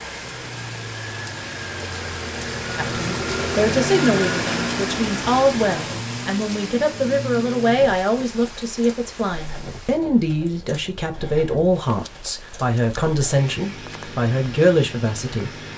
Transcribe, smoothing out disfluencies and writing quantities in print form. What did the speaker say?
There's a signal we can make, which means all's well, and when we get up the river a little way I always look to see if it's flying. Then indeed does she captivate all hearts by her condescension, by her girlish vivacity,